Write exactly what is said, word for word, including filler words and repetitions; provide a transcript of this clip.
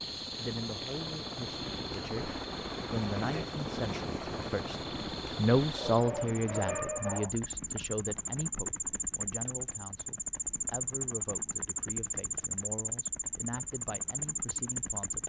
been in the whole history of the church from the nineteenth century to the first. No solitary example can be adduced to show that any pope or general council ever revoked a decree of faith or morals enacted by any preceding pontiff